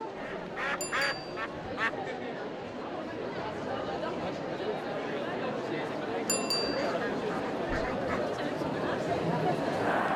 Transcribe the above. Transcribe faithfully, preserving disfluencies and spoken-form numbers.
(no speech)